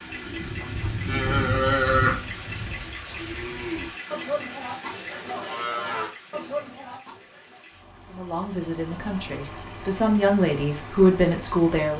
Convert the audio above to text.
A long visit in the country to some young ladies who had been at school there